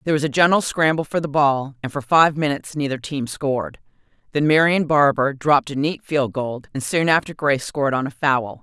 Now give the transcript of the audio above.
There was a general scramble for the ball, and for 5 minutes neither team scored. Then Marion Barber dropped a neat field goal, and soon after Grace scored on a foul.